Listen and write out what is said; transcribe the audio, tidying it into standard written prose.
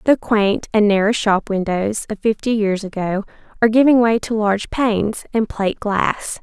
The quaint and narrow shop windows of 50 years ago are giving way to large panes and plate glass.